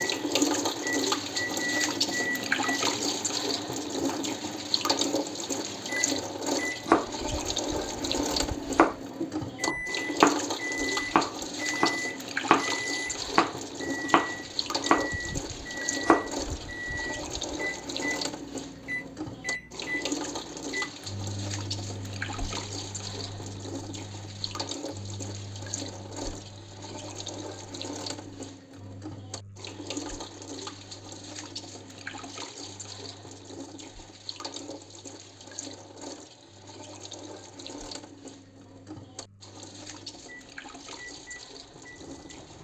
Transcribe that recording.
(no speech)